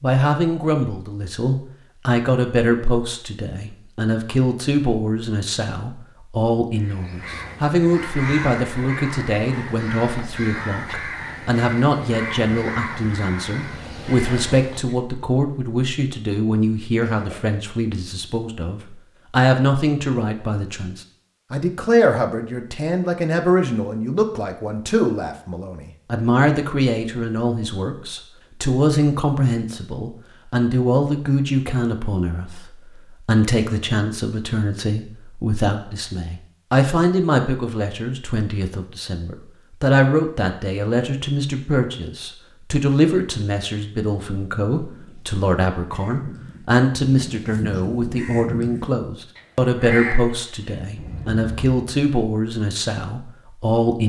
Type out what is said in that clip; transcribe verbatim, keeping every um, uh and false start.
By having grumbled a little, I got a better post today, and have killed two boars and a sow, all enormous. Having rode fully by the felucca today that went off at three o'clock, and have not yet General Acton's answer, with respect to what the court would wish you to do when you hear how the French fleet is disposed of, I have nothing to write by the trans. I declare, Hubbard, you're tanned like an aboriginal, and you look like one too, laughed Maloney. Admire the Creator and all his works, to us incomprehensible, and do all the good you can upon earth, and take the chance of eternity without dismay. I find in my book of letters, twentieth of December, that I wrote that day a letter to Mister Burgess, to deliver to Messrs Biddulph and Co., to Lord Abercorn, and to Mister Durno with the order enclosed. Got a better post today, and have killed two boars and a sow, all in